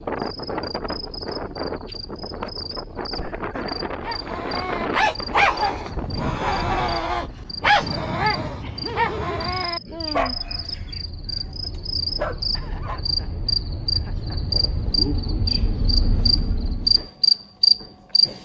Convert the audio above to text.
(no speech)